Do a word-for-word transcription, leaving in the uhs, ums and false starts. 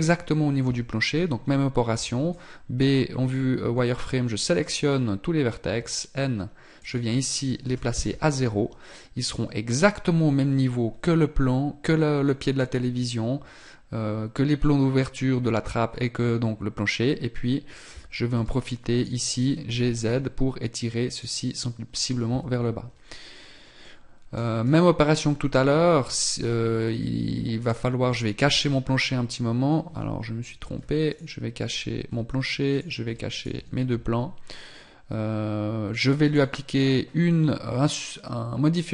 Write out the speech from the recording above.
exactement au niveau du plancher, donc même opération. B, en vue wireframe, je sélectionne tous les vertex. N, je viens ici les placer à zéro. Ils seront exactement au même niveau que le plan, que le, le pied de la télévision, euh, que les plans d'ouverture de la trappe et que donc le plancher. Et puis, je vais en profiter ici, G Z, pour étirer ceci sensiblement vers le bas. Euh, même opération que tout à l'heure, euh, il va falloir, je vais cacher mon plancher un petit moment. Alors je me suis trompé, je vais cacher mon plancher, je vais cacher mes deux plans. Euh, je vais lui appliquer une, un, un modifier